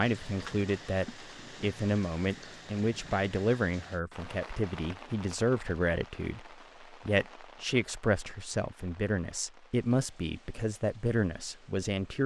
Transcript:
might have concluded that if in a moment in which by delivering her from captivity he deserved her gratitude, yet she expressed herself in bitterness, it must be because that bitterness was anterior